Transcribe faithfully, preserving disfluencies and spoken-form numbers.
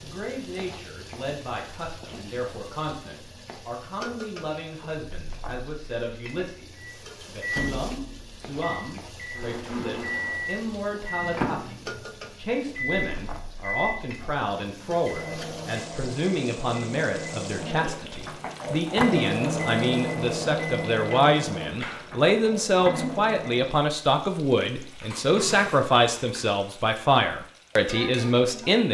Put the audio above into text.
Grave natures, led by custom and therefore constant, are commonly loving husbands, as was said of Ulysses, vetulam, suam, retulit, immortalitatis. Chaste women are often proud and froward, as presuming upon the merits of their chastity. The Indians, I mean the sect of their wise men, lay themselves quietly upon a stock of wood, and so sacrifice themselves by fire. Charity is most in them.